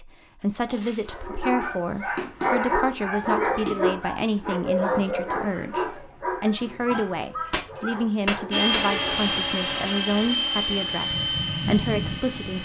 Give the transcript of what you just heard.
and such a visit to prepare for, her departure was not to be delayed by anything in his nature to urge, and she hurried away, leaving him to the undivided consciousness of his own happy address, and her explicit